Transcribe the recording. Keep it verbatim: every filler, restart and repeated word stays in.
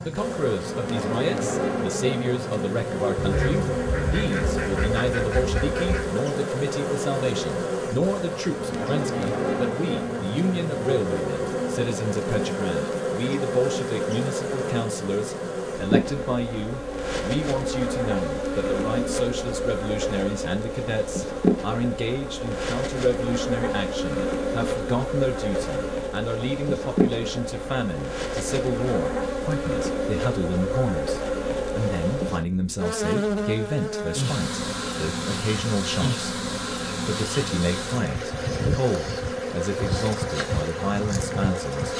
The conquerors of these riots, the saviors of the wreck of our country, these will be neither the Bolsheviki, nor the Committee for Salvation, nor the troops of Kerensky, but we, the Union of Railwaymen, citizens of Petrograd, we, the Bolshevik municipal councillors, elected by you, we want you to know that the right socialist revolutionaries and the cadets are engaged in counter-revolutionary action, have forgotten their duty, and are leading the population to famine, to civil war. Frightened, they huddled in the corners, and then, finding themselves safe, gave vent to their spite, with occasional shots. But the city lay quiet, cold, as if exhausted by the violent spasms